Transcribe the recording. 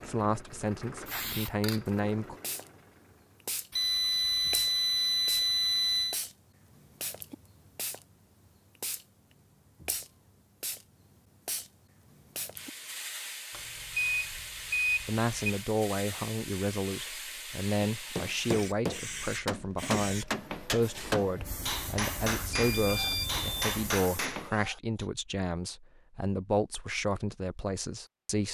This last sentence contains the name. The mass in the doorway hung irresolute, and then, by sheer weight of pressure from behind, burst forward, and as it so burst, the heavy door crashed into its jambs, and the bolts were shot into their places. Ceased.